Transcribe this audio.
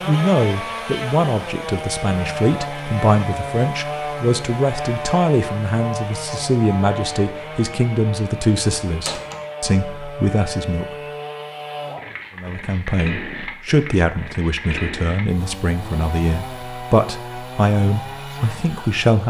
We know that one object of the Spanish fleet, combined with the French, was to wrest entirely from the hands of His Sicilian Majesty his kingdoms of the two Sicilies, with ass's milk. Another campaign, should the Admiralty wish me to return in the spring for another year, but I own I think we shall have